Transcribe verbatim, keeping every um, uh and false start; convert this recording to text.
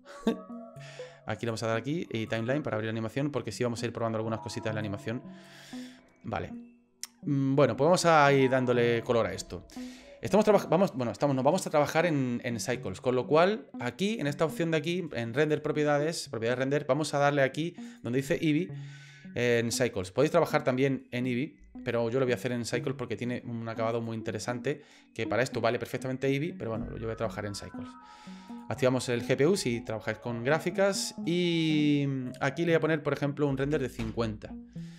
Aquí le vamos a dar aquí y timeline para abrir la animación, porque sí vamos a ir probando algunas cositas en la animación. Vale. Bueno, pues vamos a ir dándole color a esto. Estamos vamos, bueno, estamos, nos vamos a trabajar en, en Cycles, con lo cual aquí, en esta opción de aquí, en Render Propiedades, Propiedades Render, vamos a darle aquí donde dice Eevee en Cycles. Podéis trabajar también en Eevee, pero yo lo voy a hacer en Cycles porque tiene un acabado muy interesante, que para esto vale perfectamente Eevee, pero bueno, yo voy a trabajar en Cycles. Activamos el G P U si trabajáis con gráficas y aquí le voy a poner, por ejemplo, un render de cincuenta.